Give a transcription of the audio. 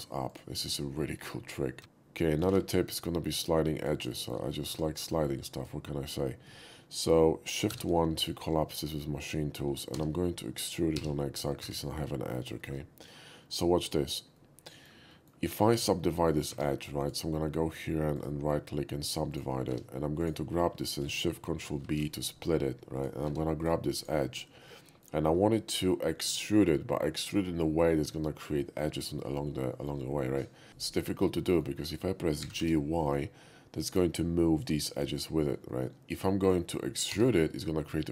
up. This is a really cool trick. Okay, another tip is going to be sliding edges. I just like sliding stuff, what can I say? So Shift 1 to collapse this with machine tools, and I'm going to extrude it on the x-axis and I have an edge, okay? So watch this. If I subdivide this edge, right, so I'm going to go here and right click and subdivide it, and I'm going to grab this and Shift Control B to split it, right, and I'm going to grab this edge, and I want it to extrude it, but extrude it in a way that's going to create edges along the way, right? It's difficult to do because if I press GY, that's going to move these edges with it, right? If I'm going to extrude it, it's going to create a